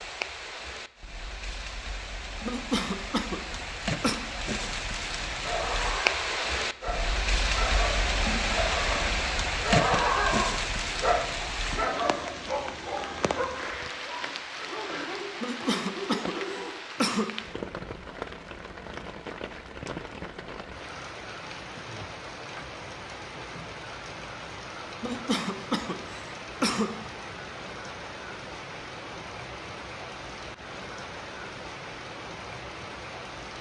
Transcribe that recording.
(no speech)